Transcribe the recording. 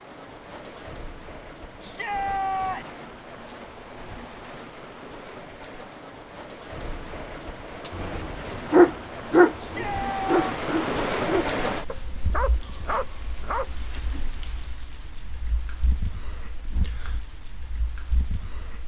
Shit!